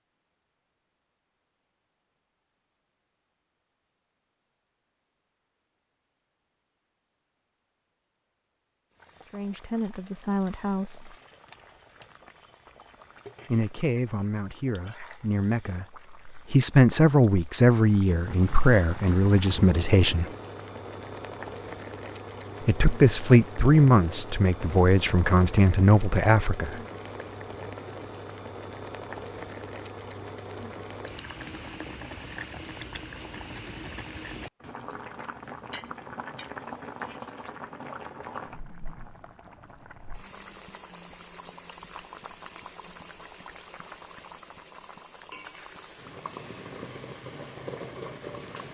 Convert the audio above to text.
Strange tenant of the silent house. In a cave on Mount Hira, near Mecca, he spent several weeks every year in prayer and religious meditation. It took this fleet 3 months to make the voyage from Constantinople to Africa.